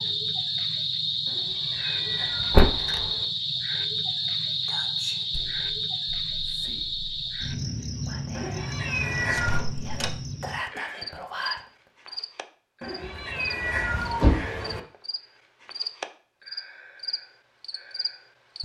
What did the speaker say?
(no speech)